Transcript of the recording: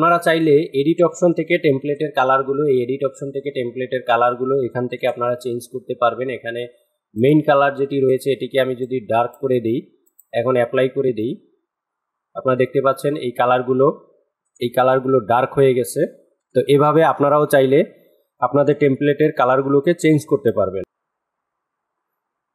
আপনারা চাইলে edit option থেকে টেমপ্লেটের কালারগুলো এখান থেকে আপনারা চেঞ্জ করতে পারবেন। এখানে মেইন কালার যেটি রয়েছে এটিকে আমি যদি ডার্ক করে দিই, এখন অ্যাপ্লাই করে দিই, আপনারা দেখতে পাচ্ছেন এই কালারগুলো ডার্ক হয়ে গেছে। তো এভাবে আপনারাও চাইলে আপনাদের টেমপ্লেটের কালারগুলোকে চেঞ্জ করতে পারবেন।